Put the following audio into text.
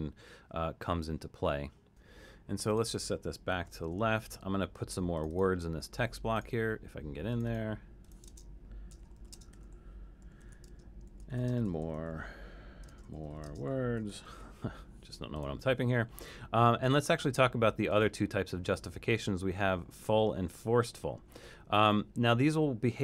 comes into play. And so let's just set this back to left. I'm going to put some more words in this text block here, if I can get in there. And more words. Just don't know what I'm typing here. And let's actually talk about the other two types of justifications. We have full and forced full. Now these will behave